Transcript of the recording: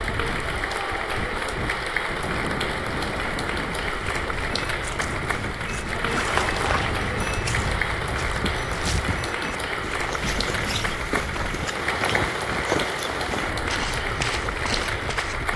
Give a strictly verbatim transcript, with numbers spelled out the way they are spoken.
(no speech)